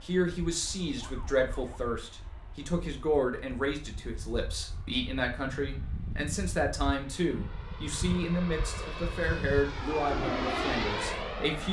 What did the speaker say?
Here he was seized with dreadful thirst. He took his gourd and raised it to his lips. Eat in that country, and since that time, too, you see in the midst of the fair-haired, blue-eyed women of Flanders a few